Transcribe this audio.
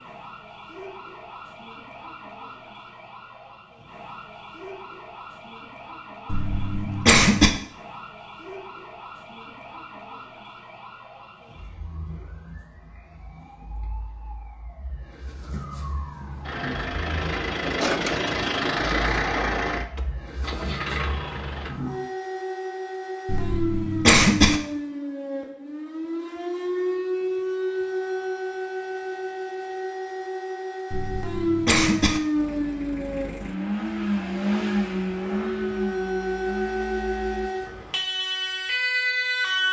(no speech)